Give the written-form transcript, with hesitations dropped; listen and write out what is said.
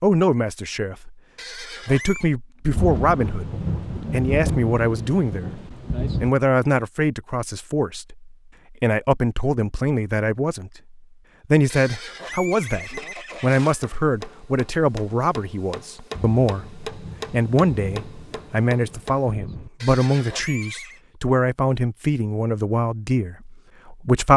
"Oh no, Master Sheriff. They took me before Robin Hood, and he asked me what I was doing there, nice. And whether I was not afraid to cross his forest. And I up and told him plainly that I wasn't. Then he said, 'How was that?' when I must have heard what a terrible robber he was, but more. And one day, I managed to follow him, but among the trees, to where I found him feeding one of the wild deer, which